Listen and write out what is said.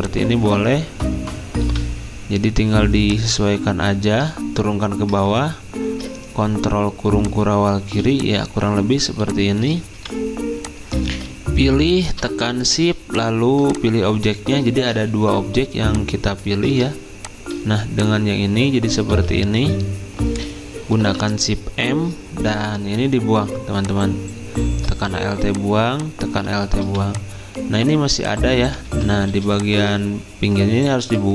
seperti ini boleh. Jadi tinggal disesuaikan aja, turunkan ke bawah, kontrol kurung kurawal kiri, ya kurang lebih seperti ini. Pilih, tekan shift, lalu pilih objeknya. Jadi ada dua objek yang kita pilih ya. Nah dengan yang ini jadi seperti ini, gunakan shift M dan ini dibuang teman-teman. Tekan Alt buang, tekan Alt buang. Nah ini masih ada ya. Nah di bagian pinggirnya ini harus dibuang.